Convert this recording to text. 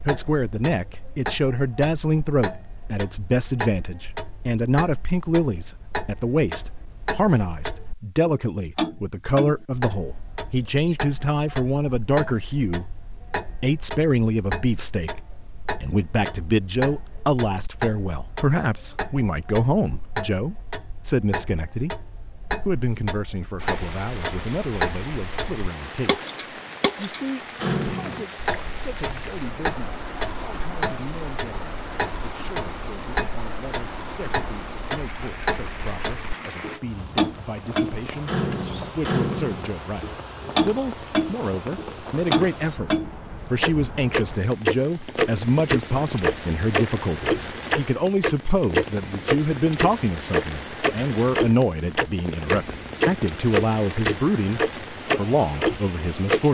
Put square at the neck, it showed her dazzling throat at its best advantage, and a knot of pink lilies at the waist harmonized delicately with the color of the whole. He changed his tie for one of a darker hue, ate sparingly of a beefsteak, and went back to bid Joe a last farewell. "Perhaps we might go home, Joe," said Miss Schenectady, who had been conversing for a couple of hours with another old lady of literary taste. "You see, politics is such a dirty business. All kinds of men get in it. But surely for a disappointed lover there could be no course so proper as a speedy death by dissipation, which would serve Joe right." Sybil, moreover, made a great effort, for she was anxious to help Joe as much as possible in her difficulties. He could only suppose that the two had been talking of something, and were annoyed at being interrupted, active to allow of his brooding for long over his misfortune.